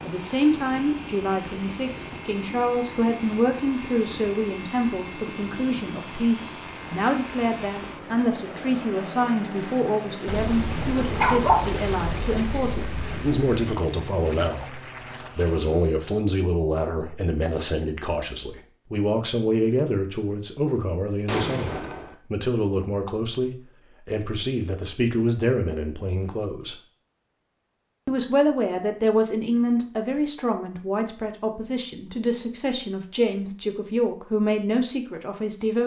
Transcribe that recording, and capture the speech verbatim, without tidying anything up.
At the same time, July twenty-sixth, King Charles, who had been working through Sir William Temple for the conclusion of peace, now declared that, unless a treaty was signed before August eleventh, he would assist the Allies to enforce it. It was more difficult to follow now. There was only a flimsy little ladder, and the men ascended cautiously. We walked some way together towards Overcombe early in the summer. Matilda looked more closely, and perceived that the speaker was Derriman in plain clothes. He was well aware that there was in England a very strong and widespread opposition to the succession of James, Duke of York, who made no secret of his devotion